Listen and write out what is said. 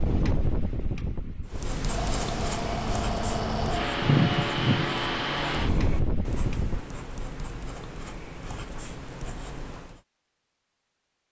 (no speech)